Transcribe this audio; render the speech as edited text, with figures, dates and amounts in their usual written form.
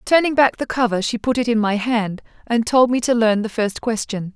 Turning back the cover, she put it in my hand and told me to learn the first question.